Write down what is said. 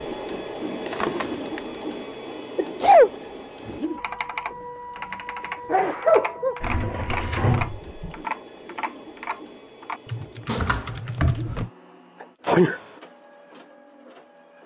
(no speech)